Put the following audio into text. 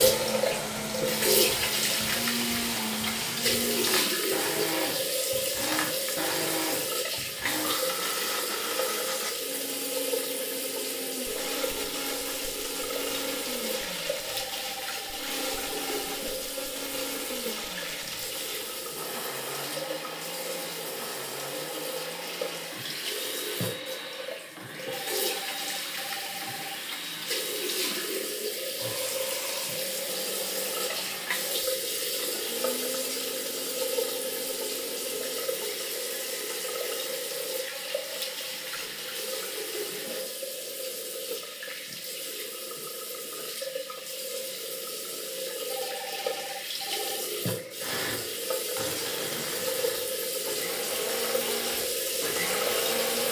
(no speech)